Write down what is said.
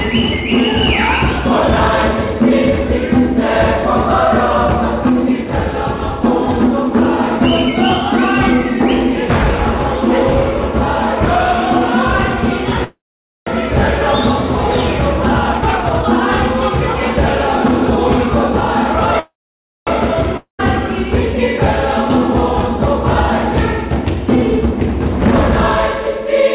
(no speech)